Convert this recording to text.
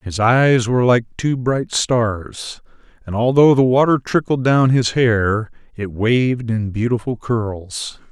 His eyes were like 2 bright stars, and although the water trickled down his hair, it waved in beautiful curls.